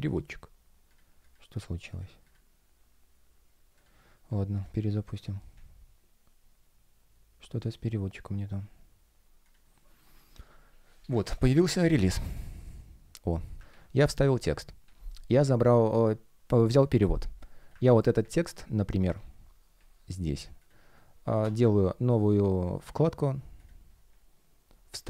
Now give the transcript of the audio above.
Переводчик. Что случилось? Ладно, перезапустим. Что-то с переводчиком не то. Вот, появился релиз. О, я вставил текст. Я взял перевод. Я вот этот текст, например, здесь, делаю новую вкладку,